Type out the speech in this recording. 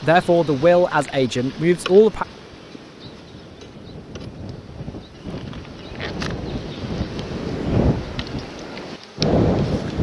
Therefore, the will, as agent, moves all the